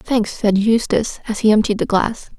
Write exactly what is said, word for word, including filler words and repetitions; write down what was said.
"Thanks," said Eustace as he emptied the glass.